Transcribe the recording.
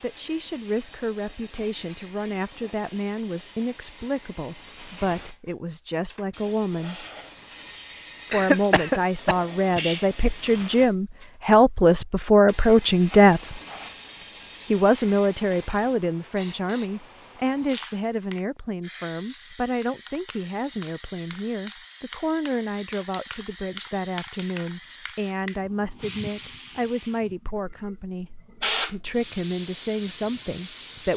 That she should risk her reputation to run after that man was inexplicable, but it was just like a woman. For a moment I saw red as I pictured Jim, helpless before approaching death. He was a military pilot in the French Army, and is the head of an airplane firm, but I don't think he has an airplane here. The coroner and I drove out to the bridge that afternoon, and I must admit I was mighty poor company. To trick him into saying something that